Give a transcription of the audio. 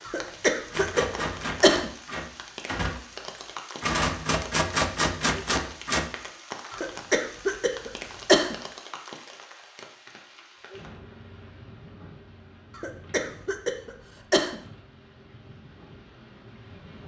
(no speech)